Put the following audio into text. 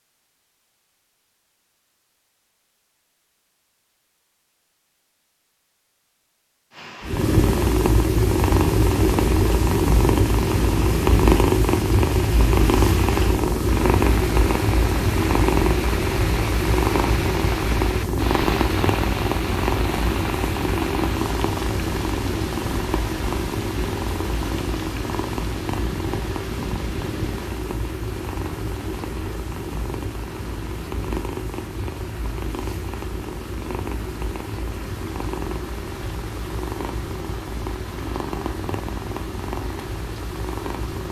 (no speech)